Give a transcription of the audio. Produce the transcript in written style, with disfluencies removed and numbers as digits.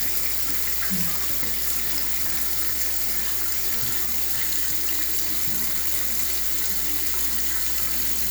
(no speech)